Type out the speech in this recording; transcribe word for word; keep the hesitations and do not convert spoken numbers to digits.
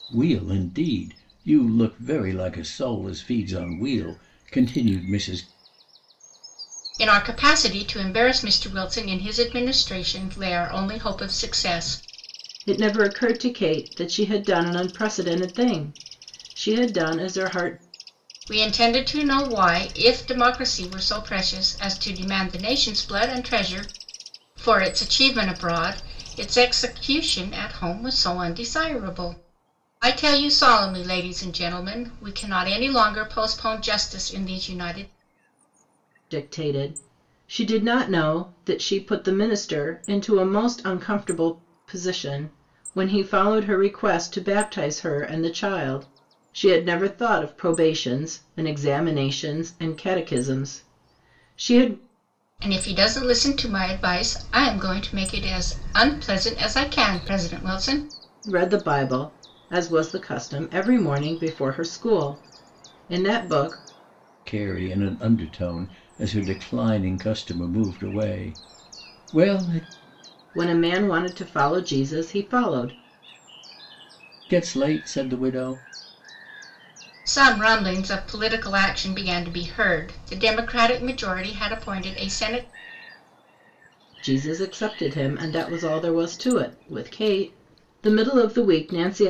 "Wheel, indeed! You look very like a soul as feeds on wheel," continued Missus In our capacity to embarrass Mister Wilson in his administration lay our only hope of success. It never occurred to Kate that she had done an unprecedented thing. She had done as her heart. We intended to know why, if democracy were so precious as to demand the nation's blood and treasure for its achievement abroad, its execution at home was so undesirable. I tell you solemnly, ladies and gentlemen, we cannot any longer postpone justice in these United dictated. She did not know that she put the minister into a most uncomfortable position when he followed her request to baptize her and the child. She had never thought of probations and examinations and catechisms. She had And if he doesn't listen to my advice, I am going to make it as unpleasant as I can, President Wilson. Read the Bible, as was the custom, every morning before her school. In that book, Carrie in an undertone as her declining customer moved away. Well, it... when a man wanted to follow Jesus, he followed. Gets late, said the widow. Some rumblings of political action began to be heard. The Democratic majority had appointed a Senate. Jesus accepted him, and that was all there was to it. With Kate, the middle of the week, Nancy